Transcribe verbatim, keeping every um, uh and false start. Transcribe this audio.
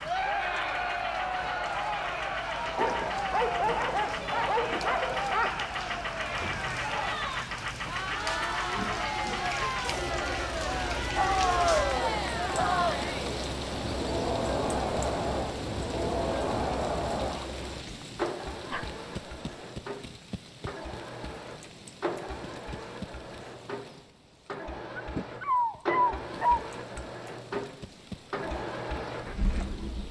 (no speech)